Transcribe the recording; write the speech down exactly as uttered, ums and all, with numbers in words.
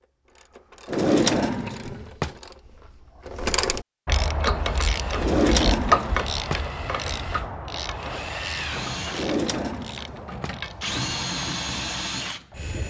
(no speech)